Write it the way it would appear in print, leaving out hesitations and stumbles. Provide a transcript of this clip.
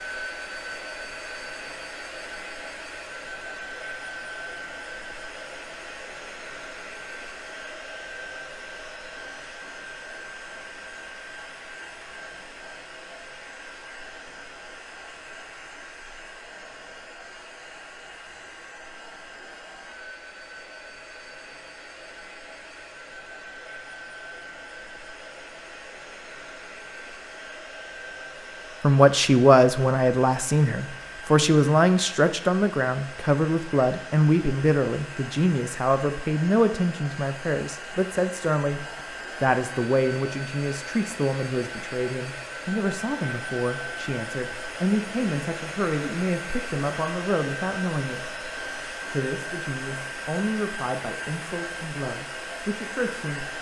from what she was when I had last seen her, for she was lying stretched on the ground, covered with blood, and weeping bitterly. The genius, however, paid no attention to my prayers, but said sternly, "That is the way in which a genius treats the woman who has betrayed him." "I never saw them before," she answered, "and you came in such a hurry that you may have picked them up on the road without knowing it." To this the genius only replied by insult and blows, which at first seemed